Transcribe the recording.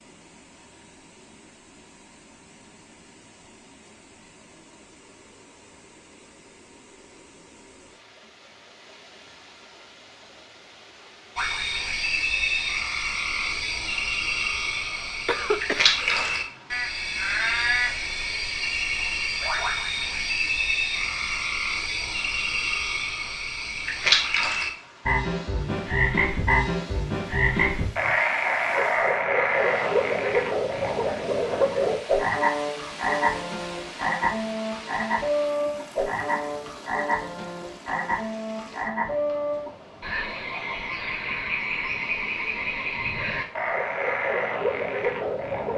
(no speech)